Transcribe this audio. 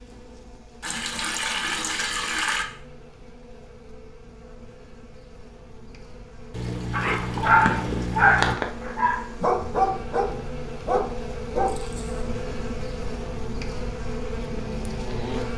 (no speech)